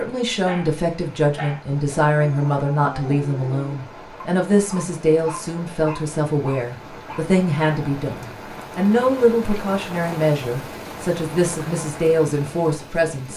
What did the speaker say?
certainly shown defective judgment in desiring her mother not to leave them alone, and of this Mrs. Dale soon felt herself aware. The thing had to be done, and no little precautionary measure, such as this of Mrs. Dale's enforced presence,